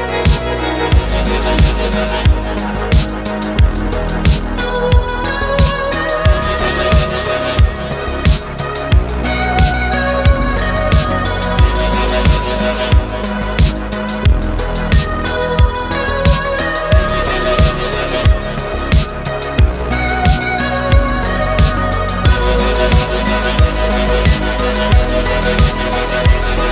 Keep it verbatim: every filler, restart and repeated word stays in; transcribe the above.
(no speech)